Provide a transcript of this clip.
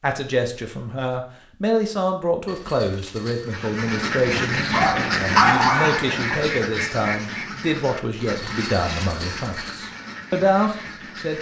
At a gesture from her, Melisande brought to a close the rhythmical ministrations, and using no tissue paper this time, did what was yet to be done among the trunks. "No doubt," said